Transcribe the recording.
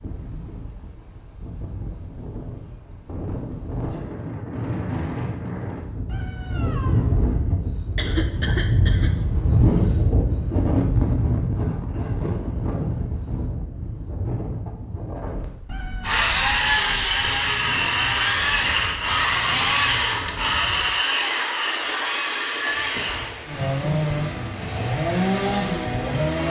(no speech)